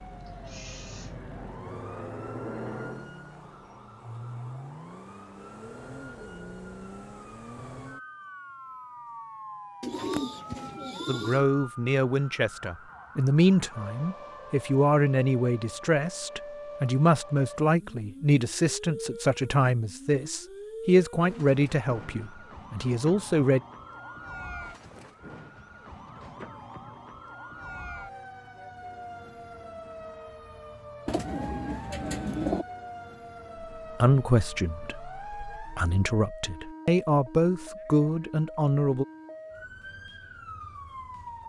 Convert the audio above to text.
The grove near Winchester. In the meantime, if you are in any way distressed, and you must most likely need assistance at such a time as this, he is quite ready to help you, and he is also ready. Unquestioned, uninterrupted. They are both good and honourable.